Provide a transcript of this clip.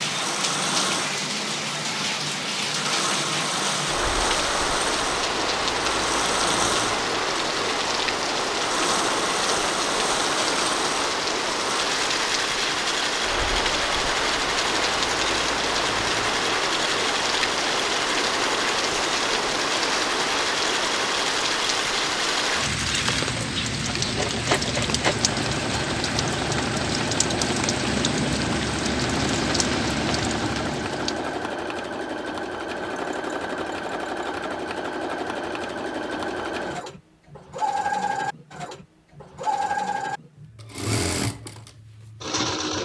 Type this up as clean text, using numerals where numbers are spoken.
(no speech)